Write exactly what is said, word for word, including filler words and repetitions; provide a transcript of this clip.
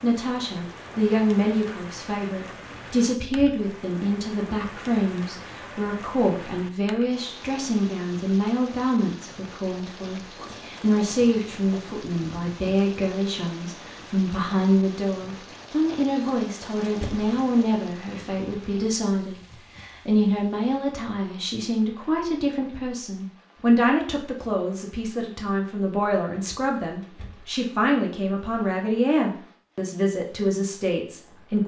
Natasha, the young Melyukov's favourite, disappeared with them into the back rooms, where a court and various dressing gowns and male garments were called for, and received from the footman by bare girlish eyes from behind the door. One inner voice told her that now or never her fate would be decided, and in her male attire she seemed quite a different person. When Dinah took the clothes a piece at a time from the boiler and scrubbed them, she finally came upon Raggedy Ann. This visit to his estates